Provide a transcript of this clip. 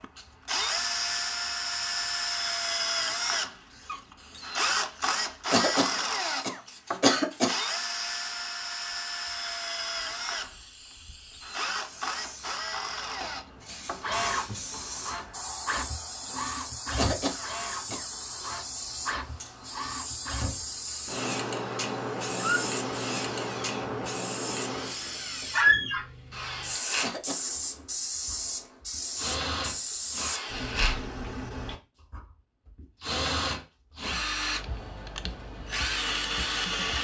(no speech)